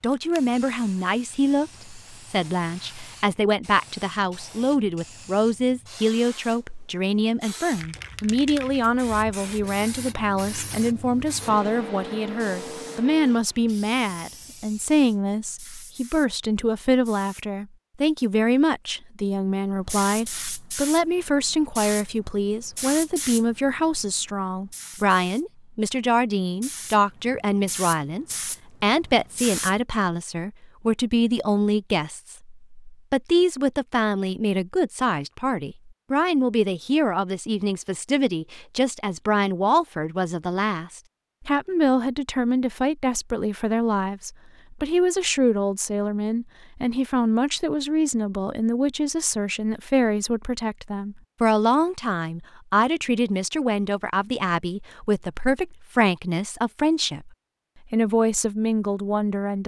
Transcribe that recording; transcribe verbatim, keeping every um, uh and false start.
"Don't you remember how nice he looked?" said Blanche, as they went back to the house loaded with roses, heliotrope, geranium, and fern. Immediately on arrival, he ran to the palace and informed his father of what he had heard. The man must be mad, and saying this, he burst into a fit of laughter. "Thank you very much," the young man replied. "But let me first inquire, if you please, whether the beam of your house is strong." Brian, Mister Jardine, Doctor and Miss Rylance, Aunt Betsy and Ida Palliser were to be the only guests. But these with the family made a good-sized party. Brian will be the hero of this evening's festivity, just as Brian Walford was of the last. Captain Bill had determined to fight desperately for their lives, but he was a shrewd old sailorman, and he found much that was reasonable in the witch's assertion that fairies would protect them. For a long time, Ida treated Mister Wendover of the Abbey with the perfect frankness of friendship. In a voice of mingled wonder and